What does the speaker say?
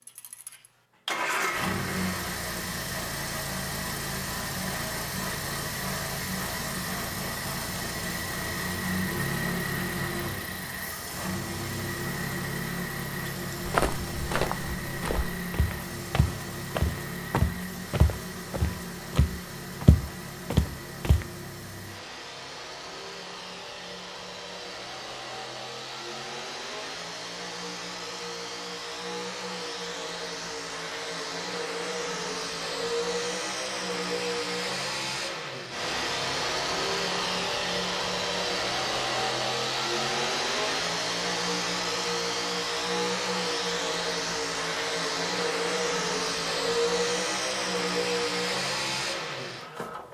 (no speech)